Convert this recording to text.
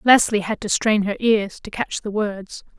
Leslie had to strain her ears to catch the words.